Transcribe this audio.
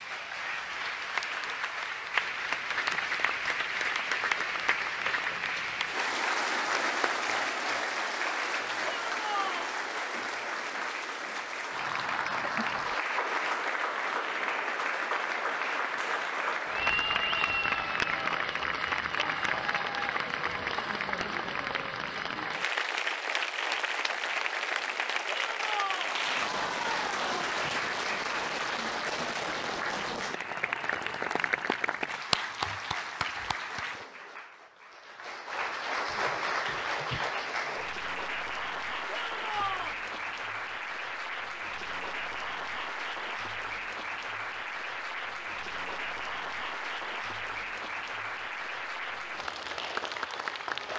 (no speech)